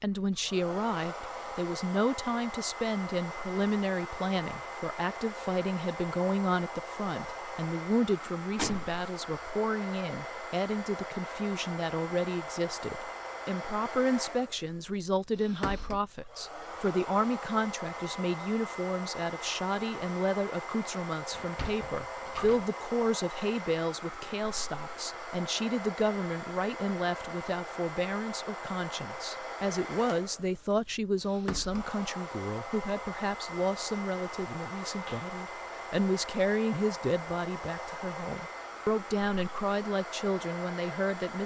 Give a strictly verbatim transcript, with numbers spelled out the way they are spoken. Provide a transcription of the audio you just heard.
And when she arrived, there was no time to spend in preliminary planning, for active fighting had been going on at the front, and the wounded from recent battles were pouring in, adding to the confusion that already existed. Improper inspections resulted in high profits, for the army contractors made uniforms out of shoddy and leather accoutrements from paper, filled the cores of hay bales with kale stalks, and cheated the government right and left without forbearance or conscience. As it was, they thought she was only some country girl who had perhaps lost some relative in a recent battle, and was carrying his dead body back to her home. Broke down and cried like children when they heard that